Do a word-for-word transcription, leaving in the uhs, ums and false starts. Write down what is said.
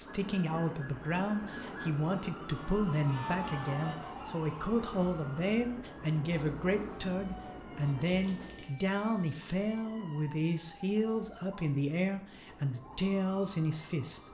sticking out of the ground. He wanted to pull them back again, so he caught hold of them and gave a great tug, and then down he fell with his heels up in the air and the tails in his fist.